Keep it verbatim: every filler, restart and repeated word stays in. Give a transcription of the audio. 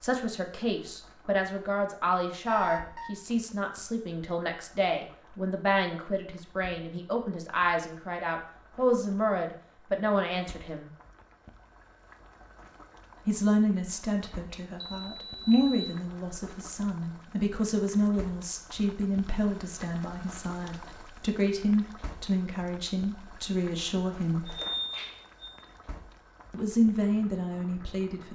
Such was her case, but as regards Ali Shar, he ceased not sleeping till next day, when the bang quitted his brain, and he opened his eyes and cried out, "O Zumurrud," but no one answered him. His loneliness stabbed her to her heart, more even than the loss of his son, and because there was no one else, she had been impelled to stand by his side, to greet him, to encourage him, to reassure him. It was in vain that Ione pleaded for